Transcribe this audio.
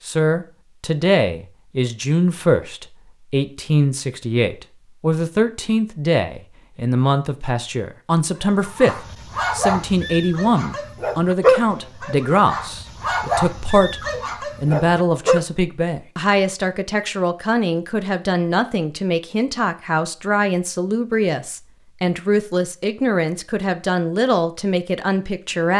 Sir, today is June 1st, 1868, or the 13th day in the month of Pasteur. On September 5th, 1781, under the Count de Grasse, it took part in the Battle of Chesapeake Bay. Highest architectural cunning could have done nothing to make Hintock House dry and salubrious, and ruthless ignorance could have done little to make it unpicturesque.